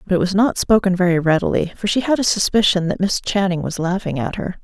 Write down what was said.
but it was not spoken very readily, for she had a suspicion that Miss Channing was laughing at her.